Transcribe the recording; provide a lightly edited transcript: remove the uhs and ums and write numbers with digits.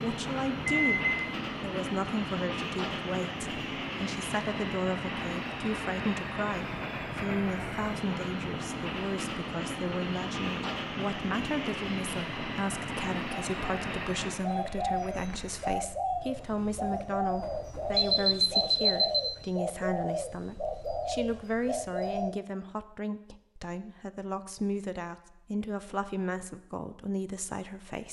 What shall I do? There was nothing for her to do but wait, and she sat at the door of the cave, too frightened to cry, fearing 1,000 dangers, the worst because they were imagined. What matter, little Missa? Asked Kadok as he parted the bushes and looked at her with anxious face. Keith told Missa McDonald that you're very sick here, putting his hand on his stomach. She looked very sorry and gave him hot drink. Time had the locks smoothed out into a fluffy mass of gold on either side her face.